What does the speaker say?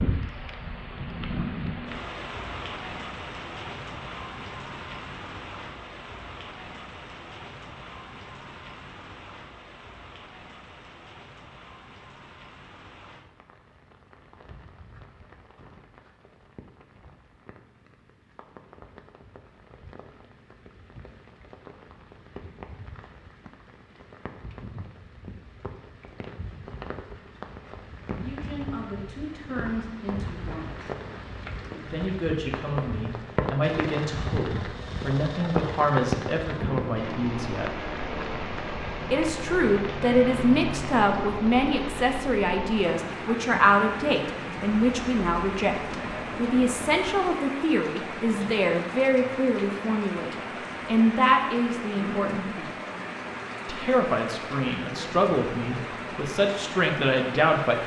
Of the two turns into one. If any good should come of me, I might begin to hope, for nothing but harm has ever come of my deeds yet. It is true that it is mixed up with many accessory ideas which are out of date and which we now reject. But the essential of the theory is there very clearly formulated, and that is the important thing. Terrified scream and struggle with me with such strength that I doubt if I